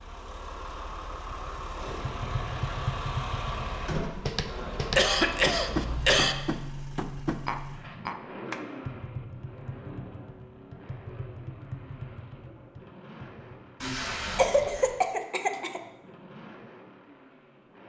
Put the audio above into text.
(no speech)